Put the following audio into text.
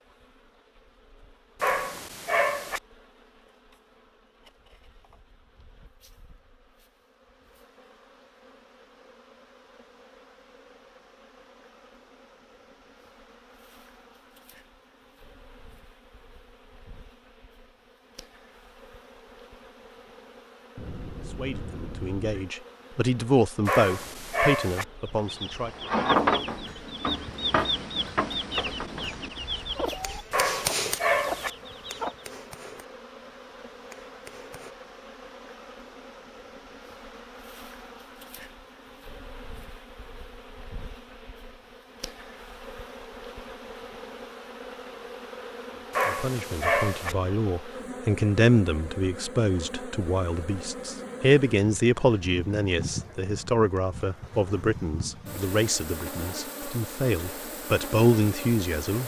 Persuaded them to engage, but he divorced them both, patina upon some trifle. Punishment appointed by law, and condemned them to be exposed to wild beasts. Here begins the apology of Nennius, the historiographer of the Britons, the race of the Britons, and failed. But bold enthusiasm